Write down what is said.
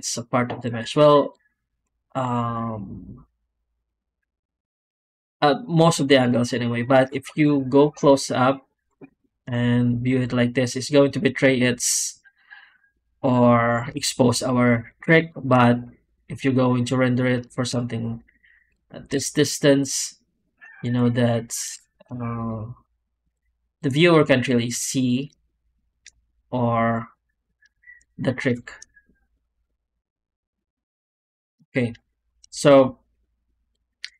It's a part of the mesh. Well, most of the angles anyway, but if you go close up and view it like this, it's going to betray its or expose our trick. But if you're going to render it for something at this distance, you know that the viewer can't really see or the trick. Okay, so